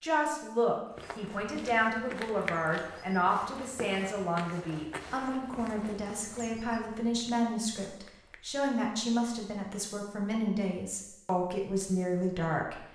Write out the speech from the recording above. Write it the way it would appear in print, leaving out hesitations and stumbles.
Just look. He pointed down to the boulevard and off to the sands along the beach. On one corner of the desk lay a pile of finished manuscript, showing that she must have been at this work for many days. Oh, it was nearly dark,